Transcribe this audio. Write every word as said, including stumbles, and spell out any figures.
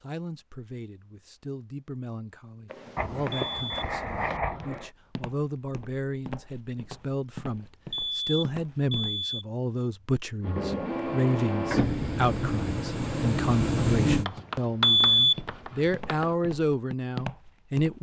Silence pervaded with still deeper melancholy all that countryside, which, although the barbarians had been expelled from it, still had memories of all those butcheries, ravings, outcries, and conflagrations. Tell me then, their hour is over now, and it